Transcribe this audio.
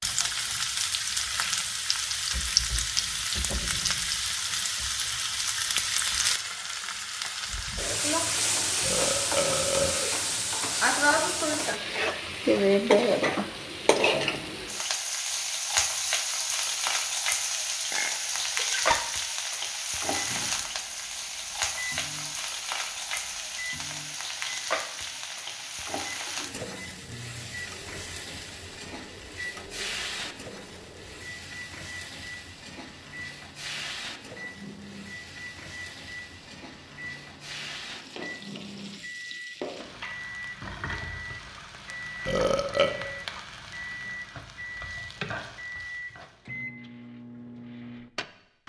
Che vero.